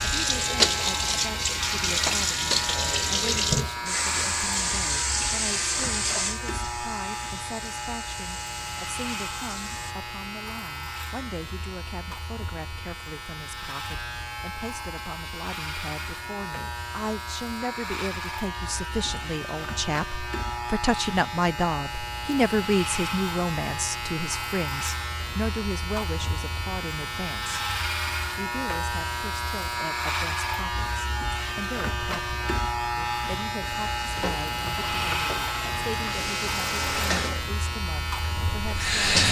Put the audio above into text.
2 days later, I dispatched it to the academy. I waited patiently for the opening day. Then I experienced immediate surprise and satisfaction of seeing it come upon the lawn. One day he drew a cabinet photograph carefully from his pocket and placed it upon the blotting pad before me. I shall never be able to thank you sufficiently, old chap, for touching up my dog. He never reads his new romance to his friends, nor do his well-wishers applaud in advance. Reviewers have first tilt at advanced topics, and very properly. Then he had popped his bag and stating that he would not return for at least a month, perhaps longer.